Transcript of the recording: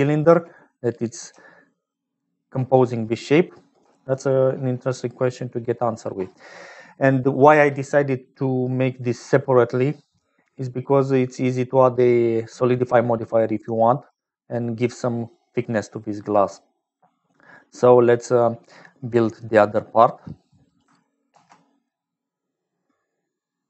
cylinder that it's composing this shape? That's an interesting question to get answer with. And why I decided to make this separately is because it's easy to add a solidify modifier if you want and give some thickness to this glass. So let's build the other part.